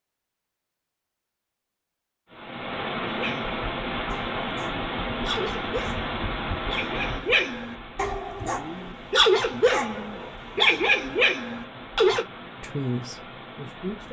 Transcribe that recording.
Trees. There's trees